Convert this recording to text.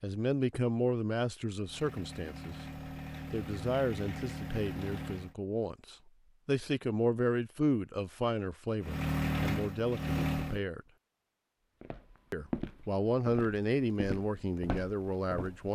As men become more the masters of circumstances, their desires anticipate mere physical wants. They seek a more varied food of finer flavor and more delicately prepared. While 180 men working together will average